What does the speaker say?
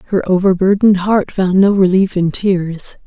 Her overburdened heart found no relief in tears.